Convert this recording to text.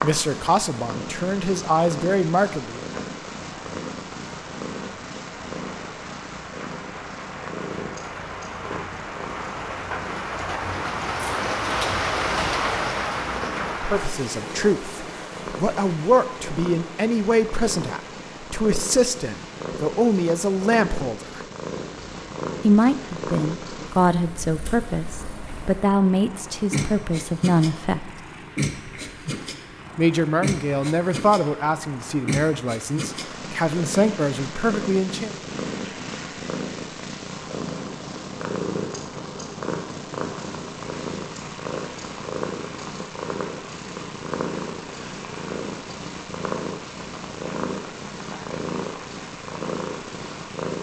Mr. Casaubon turned his eyes very markedly. Purposes of truth. What a work to be in any way present at, to assist in, though only as a lamp holder. He might have been, God had so purposed, but thou madest his purpose of none effect. Major Martingale never thought about asking to see the marriage license. Captain Cinquebars was perfectly enchanted.